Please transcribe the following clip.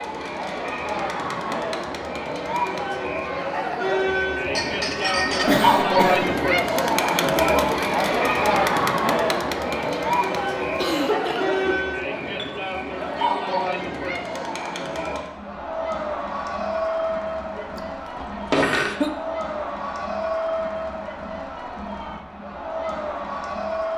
(no speech)